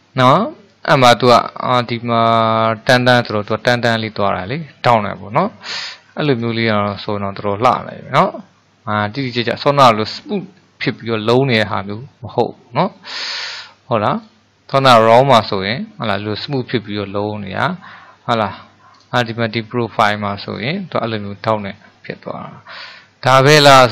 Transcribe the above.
no amatua di tanda tro to tanda li to ra le down na bo no alu myu li ya so no tro la le no ti ti ja so na lo smooth phit pi yo long ne ha myu ma hot no hola thona raw ma so yin hala lo smooth phit pi yo long ne ya hala di profile ma so yin to alu myu down ne phit twa da be la